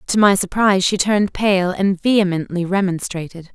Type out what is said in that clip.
To my surprise, she turned pale and vehemently remonstrated.